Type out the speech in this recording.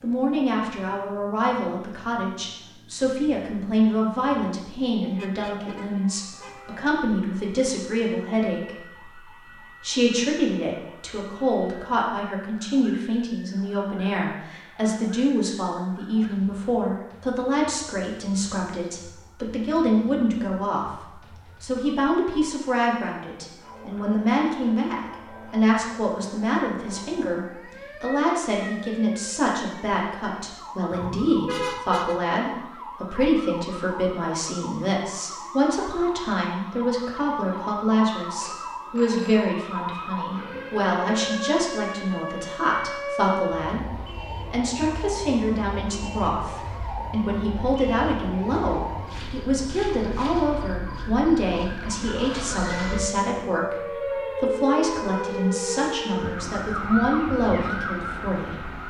The morning after our arrival at the cottage, Sophia complained of a violent pain in her delicate limbs, accompanied with a disagreeable headache. She attributed it to a cold caught by her continued faintings in the open air, as the dew was falling the evening before. So the lad scraped and scrubbed it, but the gilding wouldn't go off. So he bound a piece of rag round it, and when the man came back and asked what was the matter with his finger, the lad said he'd given it such a bad cut. Well, indeed, thought the lad, a pretty thing to forbid my seeing this. Once upon a time, there was a cobbler called Lazarus, who was very fond of honey. Well, I should just like to know if it's hot, thought the lad, and struck his finger down into the broth. And when he pulled it out again, lo! It was gilded all over. One day, as he ate somewhere he sat at work, the flies collected in such numbers that with one blow he killed 40.